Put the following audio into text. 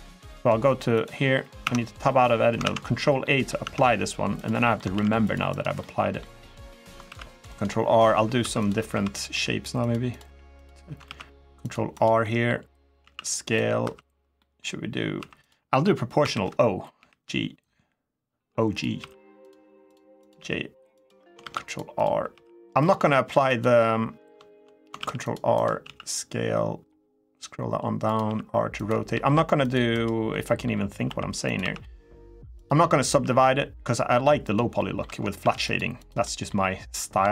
So I'll go to here. I need to tab out of edit mode, Control A to apply this one. And then I have to remember now that I've applied it. Control R, I'll do some different shapes now maybe. Control R here, scale, should we do, I'll do proportional O, G, J, Control R. I'm not going to apply the Control R, scale, scroll that one down, R to rotate. I'm not going to do, if I can even think what I'm saying here. I'm not going to subdivide it because I like the low poly look with flat shading. That's just my style.